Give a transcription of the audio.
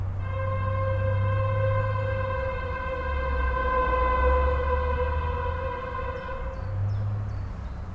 (no speech)